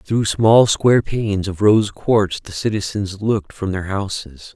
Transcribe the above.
Through small square panes of rose quartz the citizens looked from their houses.